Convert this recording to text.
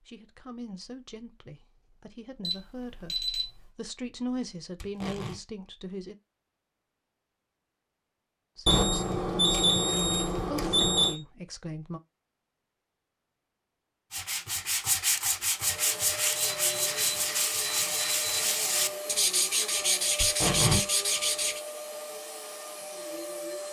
She had come in so gently that he had never heard her. The street noises had been more distinct to his ears. "Oh, thank you," exclaimed Mark.